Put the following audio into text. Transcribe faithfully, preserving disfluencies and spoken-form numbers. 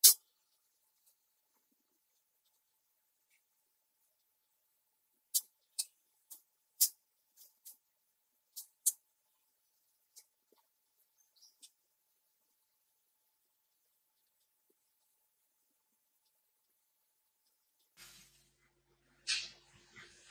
(no speech)